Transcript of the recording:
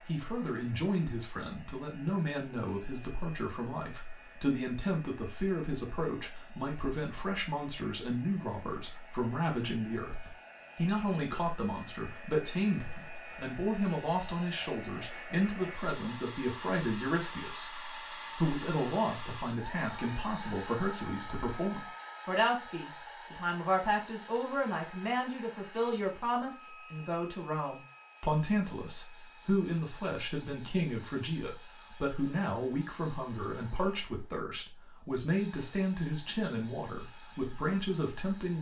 He further enjoined his friend to let no man know of his departure from life, to the intent that the fear of his approach might prevent fresh monsters and new robbers from ravaging the earth. He not only caught the monster, but tamed him, and bore him aloft on his shoulders into the presence of the affrighted Eurystheus, who was at a loss to find a task impossible for Hercules to perform. Twardowski, the time of our pact is over, and I command you to fulfill your promise and go to Rome. Pontantalus, who in the flesh had been king of Phrygia, but who now, weak from hunger and parched with thirst, was made to stand to his chin in water, with branches of tempting